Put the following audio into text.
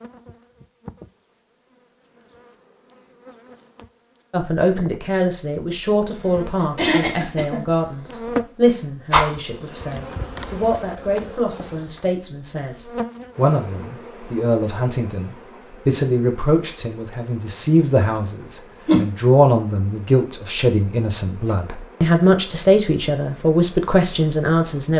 Up and opened it carelessly, it was sure to fall apart at his essay on gardens. Listen, her ladyship would say, to what that great philosopher and statesman says. One of them, the Earl of Huntingdon, bitterly reproached him with having deceived the Houses and drawn on them the guilt of shedding innocent blood. They had much to say to each other, for whispered questions and answers never